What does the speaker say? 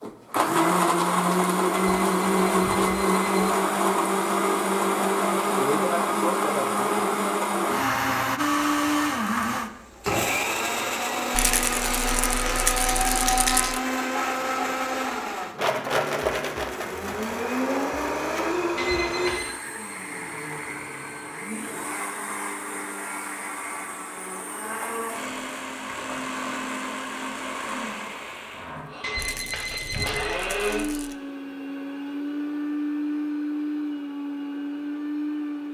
(no speech)